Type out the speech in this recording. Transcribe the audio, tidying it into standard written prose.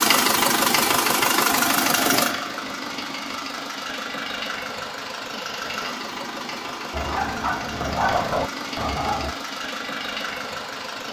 (no speech)